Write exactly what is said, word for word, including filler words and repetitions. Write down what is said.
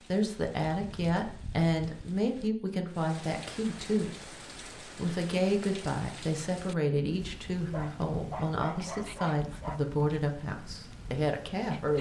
There's the attic yet, and maybe we can find that key too. With a gay goodbye, they separated, each to her home on opposite sides of the boarded-up house. They had a calf early.